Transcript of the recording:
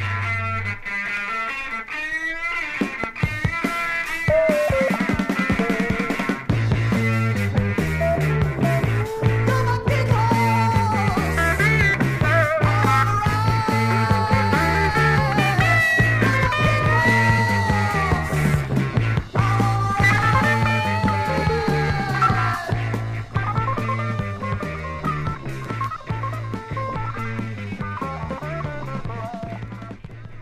(no speech)